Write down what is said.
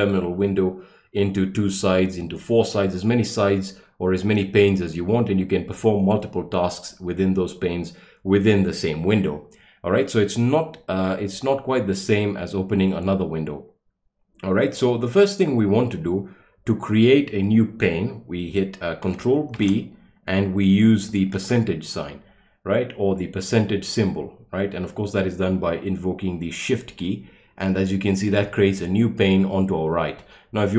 terminal window into 2 sides, into 4 sides, as many sides or as many panes as you want, and you can perform multiple tasks within those panes within the same window. All right, so it's not quite the same as opening another window. All right, so the first thing we want to do to create a new pane, we hit Control B and we use the percentage sign, right, or the percentage symbol, right? And of course that is done by invoking the Shift key. And as you can see, that creates a new pane onto our right. Now, if you